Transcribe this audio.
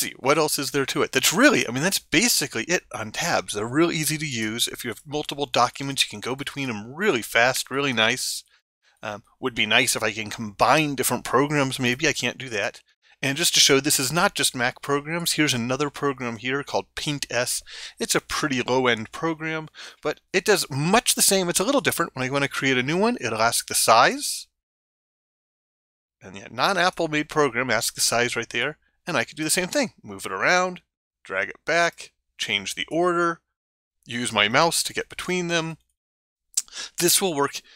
see, what else is there to it? That's really, I mean, that's basically it on tabs. They're real easy to use. If you have multiple documents, you can go between them really fast, really nice. Would be nice if I can combine different programs. Maybe I can't do that. And just to show this is not just Mac programs, here's another program here called Paint S. It's a pretty low-end program, but it does much the same. It's a little different. When I want to create a new one, it'll ask the size. And the non-Apple made program asks the size right there. And I could do the same thing. Move it around, drag it back, change the order, use my mouse to get between them. This will work